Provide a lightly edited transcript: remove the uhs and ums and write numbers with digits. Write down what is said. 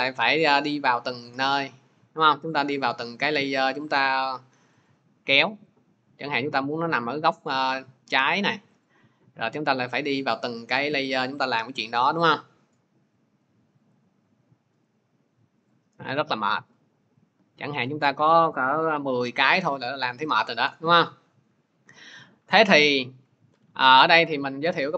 phải đi vào từng nơi, đúng không? Chúng ta đi vào từng cái layer, chúng ta kéo, chẳng hạn chúng ta muốn nó nằm ở góc trái này, rồi chúng ta lại phải đi vào từng cái layer, chúng ta làm cái chuyện đó, đúng không? Rất là mệt. Chẳng hạn chúng ta có cỡ 10 cái thôi là làm thấy mệt rồi đó, đúng không? Thế thì ở đây thì mình giới thiệu